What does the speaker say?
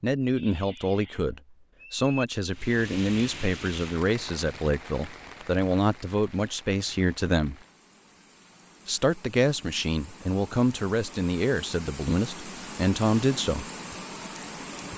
Ned Newton helped all he could. So much has appeared in the newspapers of the races at Blakeville that I will not devote much space here to them. "Start the gas machine, and we'll come to rest in the air," said the balloonist, and Tom did so.